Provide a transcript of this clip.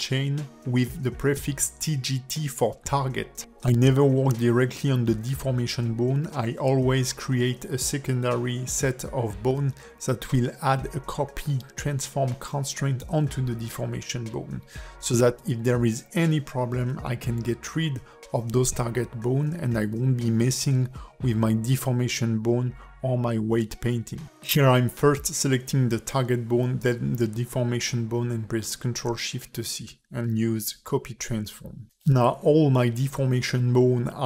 chain with the prefix TGT for target. I never work directly on the deformation bone, I always create a secondary set of bone that will add a copy transform constraint onto the deformation bone, so that if there is any problem I can get rid of those target bone and I won't be messing with my deformation bone or my weight painting. Here I'm first selecting the target bone, then the deformation bone, and press Ctrl+Shift+C and use copy transform. Now all my deformation bone